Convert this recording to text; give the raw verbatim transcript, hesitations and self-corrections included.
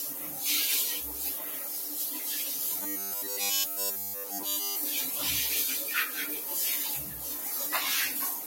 (no speech)